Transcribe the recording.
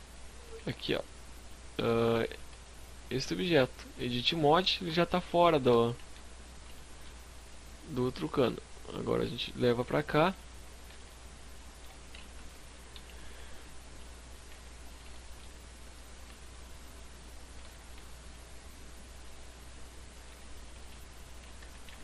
Aqui, ó. Esse objeto. Edit mod, ele já tá fora do outro cano. Agora a gente leva pra cá.